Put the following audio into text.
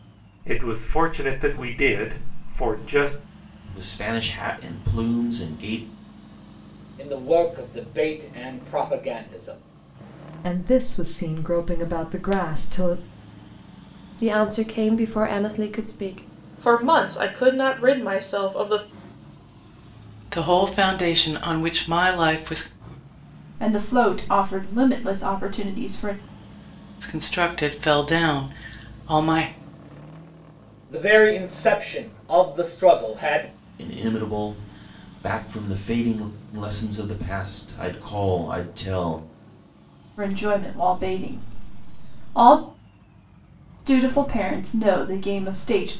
It was fortunate that we did, for just... The Spanish hat and plumes and gait. In the work of debate and propagandism. And this was seen groping about the grass till... The answer came before Annesley could speak. For months I could not rid myself of the whole foundation on which my life was... And the float offered limitless opportunities for... constructed fell down. All my... The very inception of the struggle had... Inimitable, back from the fading lessons of the past, I'd call, I'd tell. For enjoyment while bathing. All dutiful parents know the game of stage